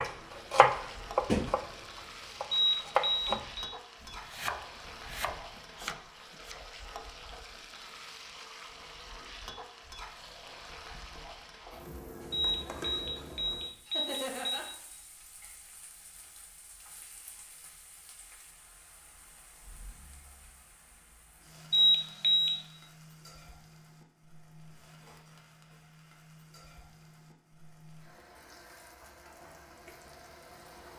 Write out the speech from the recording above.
(no speech)